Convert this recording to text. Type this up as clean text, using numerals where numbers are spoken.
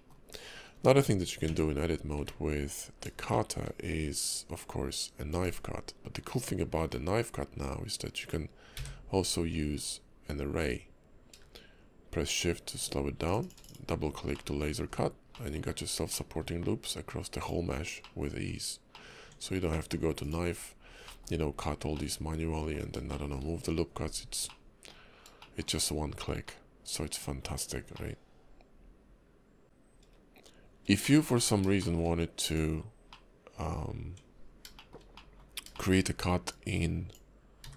Another thing that you can do in edit mode with the kata is, of course, a knife cut. But the cool thing about the knife cut now is that you can also use an array. Press shift to slow it down, double click to laser cut, and you got yourself supporting loops across the whole mesh with ease. So you don't have to go to knife, cut all these manually and then, move the loop cuts. It's just one click. So it's fantastic, right? If you, for some reason, wanted to create a cut in